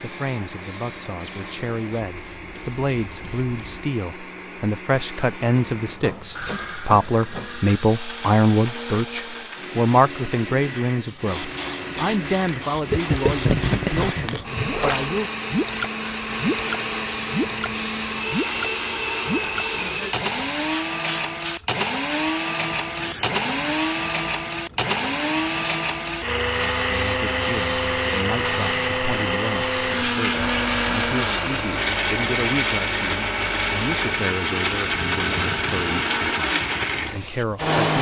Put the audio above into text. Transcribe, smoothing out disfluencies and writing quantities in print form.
The frames of the bucksaws were cherry red, the blades blued steel, and the fresh-cut ends of the sticks, poplar, maple, ironwood, birch, were marked with engraved rings of growth. I'm damned if I'll agree to all the notions, but I will... Didn't get a week last week. And this affair is over and Carol